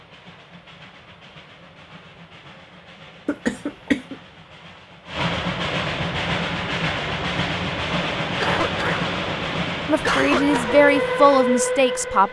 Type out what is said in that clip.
I'm afraid it is very full of mistakes, Papa.